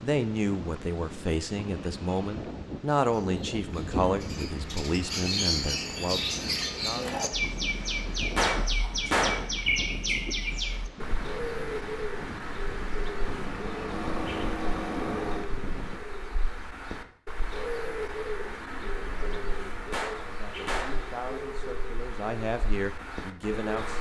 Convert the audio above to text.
They knew what they were facing at this moment. Not only Chief McCulloch with his policemen and their clubs. I have here given out